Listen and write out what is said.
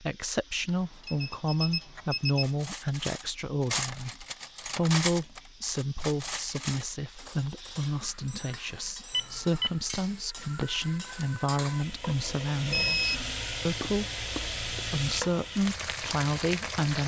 exceptional, uncommon, abnormal and extraordinary, humble, simple, submissive and unostentatious, circumstance, condition, environment and surroundings, local, uncertain, cloudy and